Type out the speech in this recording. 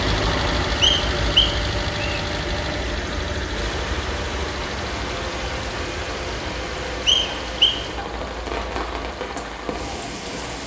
(no speech)